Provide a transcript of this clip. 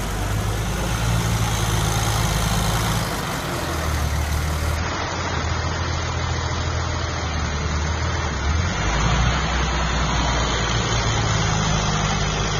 (no speech)